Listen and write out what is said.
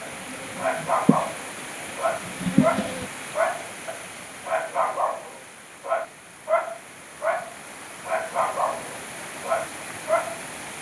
(no speech)